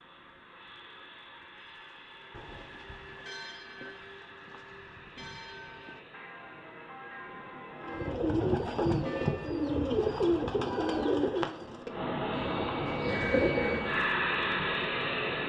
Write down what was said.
(no speech)